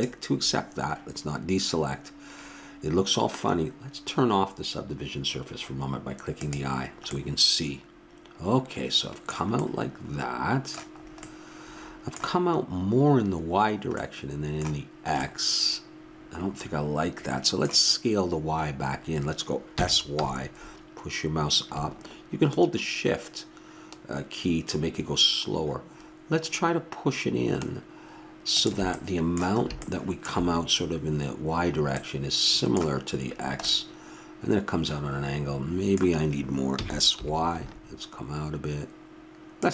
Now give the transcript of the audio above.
Click to accept that. Let's not deselect. It looks all funny. Let's turn off the subdivision surface for a moment by clicking the eye so we can see. Okay, so I've come out like that. I've come out more in the Y direction and then in the X. I don't think I like that. So let's scale the Y back in. Let's go SY. Push your mouse up. You can hold the Shift key to make it go slower. Let's try to push it in so that the amount that we come out sort of in the Y direction is similar to the X, and then it comes out on an angle. Maybe I need more SY. Let's come out a bit.